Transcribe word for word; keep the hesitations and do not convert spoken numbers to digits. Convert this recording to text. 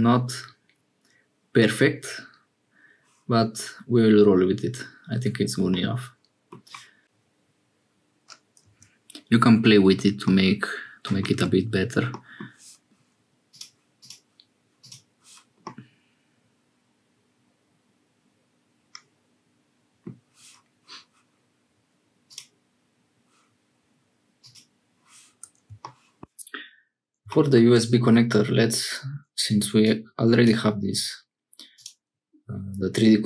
not perfect, but we will roll with it. I think it's good enough. You can play with it to make to make it a bit better. For the U S B connector, let's, since we already have this, uh, the three D